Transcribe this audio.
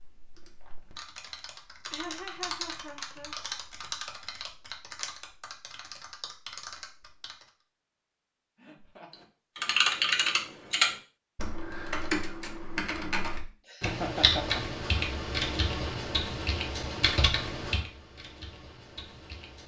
(no speech)